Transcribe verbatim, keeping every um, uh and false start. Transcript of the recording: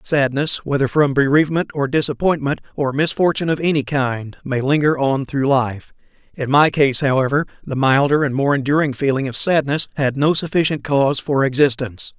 Sadness, whether from bereavement or disappointment or misfortune of any kind, may linger on through life. In my case, however, the milder and more enduring feeling of sadness had no sufficient cause for existence.